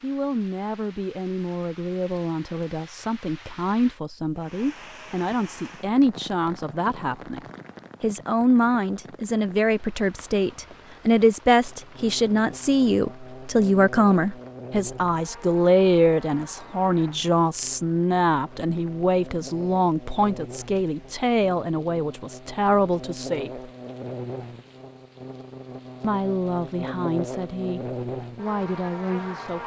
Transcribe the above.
He will never be any more agreeable until he does something kind for somebody, and I don't see any chance of that happening. His own mind is in a very perturbed state, and it is best he should not see you till you are calmer." His eyes glared and his horny jaws snapped, and he waved his long, pointed, scaly tail in a way which was terrible to see. "My lovely hind," said he, "why did I wound you so